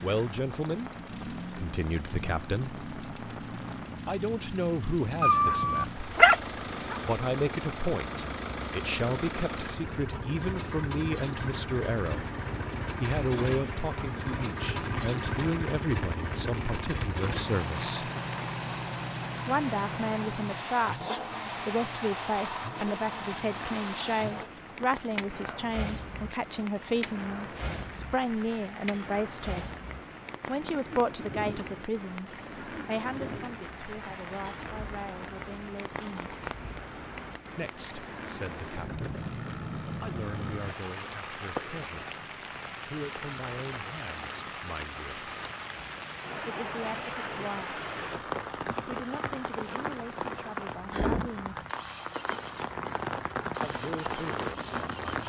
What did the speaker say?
"Well, gentlemen," continued the captain, "I don't know who has this map, but I make it a point it shall be kept secret even from me and Mr. Arrow. He had a way of talking to each, and doing everybody some particular service." One dark man with a moustache, the rest of his face and the back of his head clean shaved, rattling with his chain and catching her feet in them, sprang near and embraced her. When she was brought to the gate of the prison, 100 convicts who had arrived by rail were being led in. "Next," said the captain, "I learn we are going after treasure. Do it from my own hands, mind you." It was the Advocate's wife, who did not seem to be in the least bit troubled by her ugliness. "At your favour, Sir Knight,